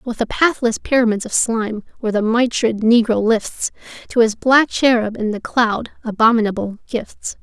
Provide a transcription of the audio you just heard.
with the pathless pyramids of slime where the mitred Negro lifts, to his black cherub in the cloud, abominable gifts.